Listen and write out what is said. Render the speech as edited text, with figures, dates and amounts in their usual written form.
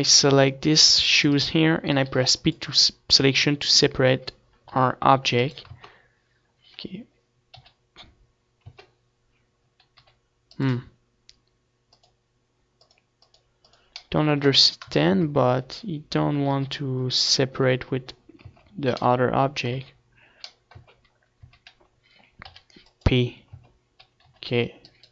I select this shoes here and I press P to selection to separate our object. Okay. Don't understand, but you don't want to separate with the other object. P. Okay.